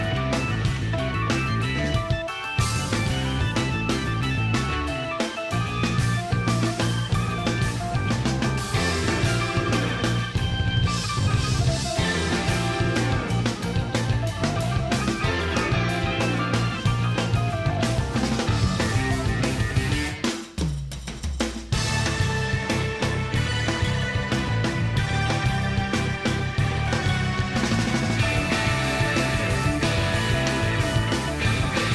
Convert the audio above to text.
(no speech)